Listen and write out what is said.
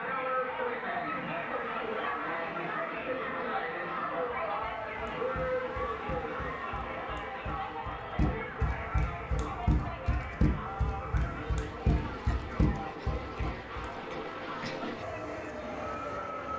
(no speech)